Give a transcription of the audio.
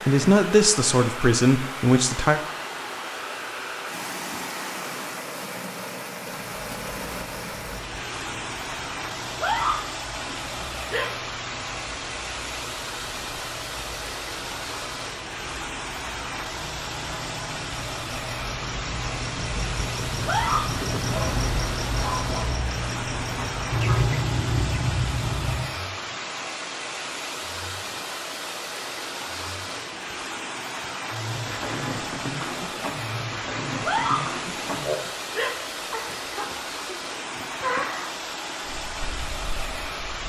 And is not this the sort of prison in which the